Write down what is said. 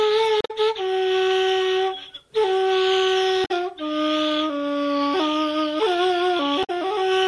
(no speech)